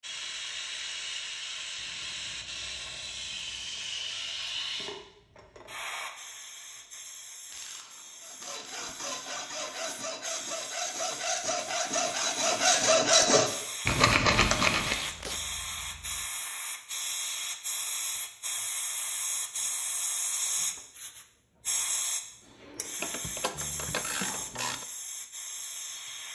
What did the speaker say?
(no speech)